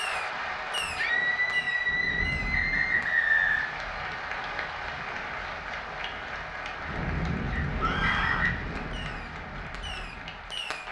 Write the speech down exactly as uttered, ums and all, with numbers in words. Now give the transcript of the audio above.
(no speech)